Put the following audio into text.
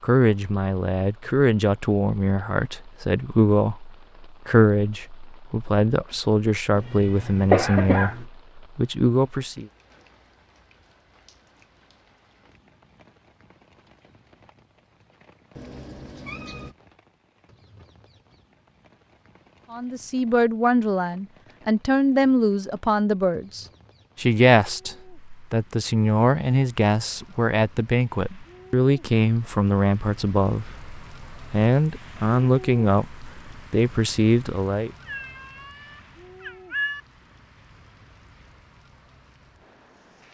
"Courage, my lad, courage ought to warm your heart," said Ugo. "Courage," replied the soldier sharply, with a menacing air, which Ugo perceived. On the seabird wonderland, and turned them loose upon the birds. She guessed that the Signor and his guests were at the banquet. It really came from the ramparts above, and, on looking up, they perceived a light.